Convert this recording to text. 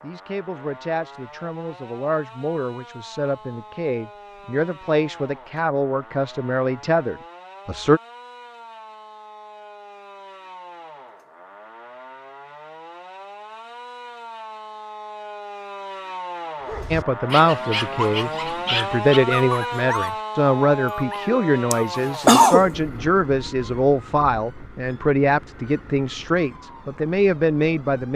These cables were attached to the terminals of a large motor which was set up in the cave near the place where the cattle were customarily tethered. Camp at the mouth of the cave and prevented anyone from entering. Some rather peculiar noises. Sergeant Jervis is an old file and pretty apt to get things straight, but they may have been made by the